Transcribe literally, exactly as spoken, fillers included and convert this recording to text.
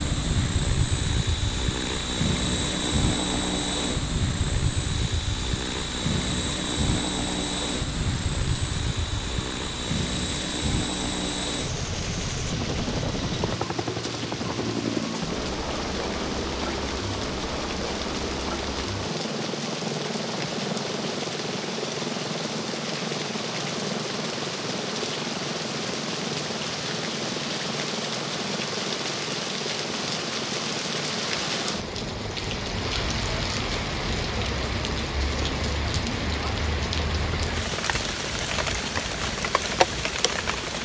(no speech)